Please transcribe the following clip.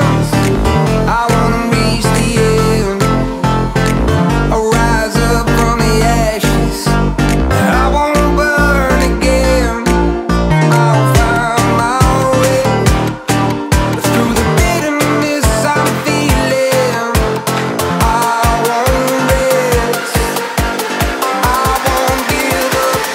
I wanna reach the end, I'll rise up from the ashes. I wanna burn again. I'll find my way through the bitterness I'm feeling. I won't rest, I won't give up.